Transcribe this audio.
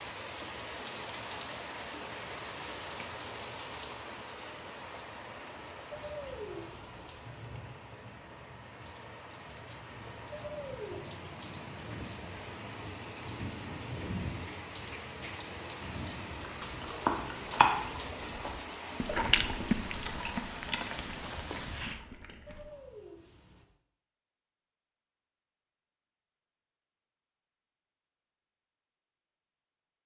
(no speech)